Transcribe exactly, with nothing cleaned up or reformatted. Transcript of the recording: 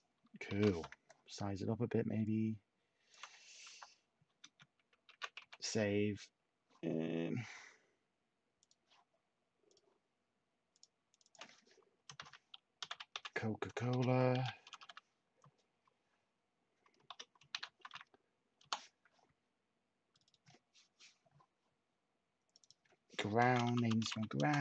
Cool. Size it up a bit, maybe. Save. Um, Coca-Cola. Ground, name this one ground.